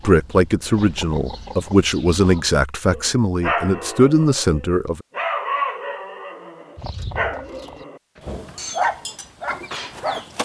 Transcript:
brick like its original, of which it was an exact facsimile, and it stood in the center of